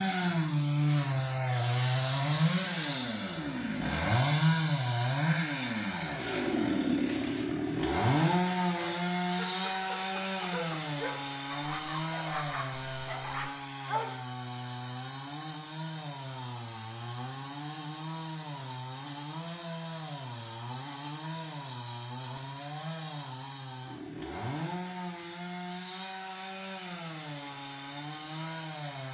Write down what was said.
(no speech)